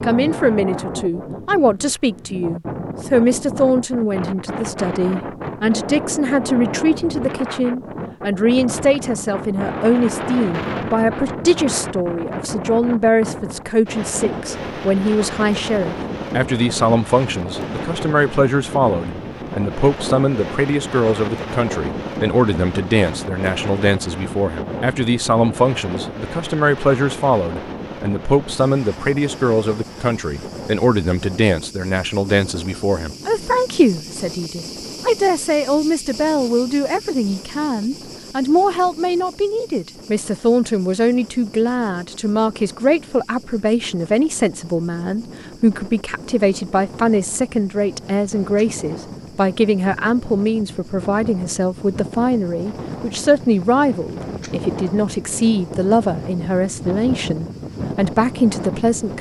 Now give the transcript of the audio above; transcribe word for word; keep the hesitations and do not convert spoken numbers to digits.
Come in for a minute or two. I want to speak to you. So Mister Thornton went into the study, and Dixon had to retreat into the kitchen and reinstate herself in her own esteem by a prodigious story of Sir John Beresford's coach and six when he was High Sheriff. After these solemn functions, the customary pleasures followed, and the Pope summoned the prettiest girls of the country and ordered them to dance their national dances before him. After these solemn functions, the customary pleasures followed, and the Pope summoned the prettiest girls of the country and ordered them to dance their national dances before him. Oh, thank you, said Edith. I dare say old Mister Bell will do everything he can, and more help may not be needed. Mister Thornton was only too glad to mark his grateful approbation of any sensible man who could be captivated by Fanny's second-rate airs and graces, by giving her ample means for providing herself with the finery which certainly rivalled, if it did not exceed, the lover in her estimation, and back into the pleasant